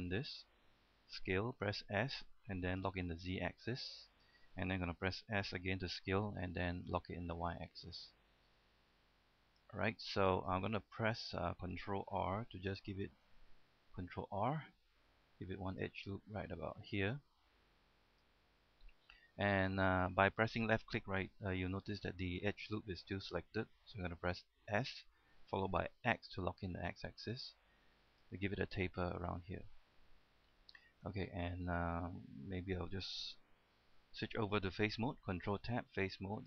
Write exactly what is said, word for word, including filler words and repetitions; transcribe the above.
this scale, press S and then lock in the Z axis, and then gonna press S again to scale and then lock it in the Y axis. Alright, so I'm gonna press uh, Control R to just give it Control R, give it one edge loop right about here. And uh, by pressing left click right, uh, you notice that the edge loop is still selected. So I'm going to press S followed by X to lock in the X axis to give it a taper around here. Okay, and uh, maybe I'll just switch over to face mode, Control Tab, face mode,